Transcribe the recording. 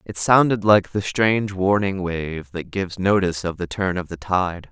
It sounded like the strange warning wave that gives notice of the turn of the tide.